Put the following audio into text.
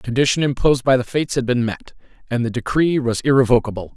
Condition imposed by the fates had been met, and the decree was irrevocable.